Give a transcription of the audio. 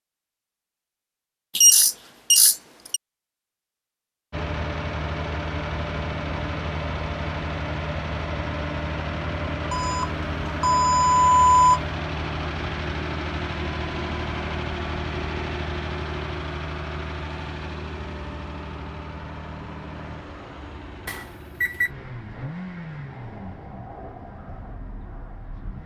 (no speech)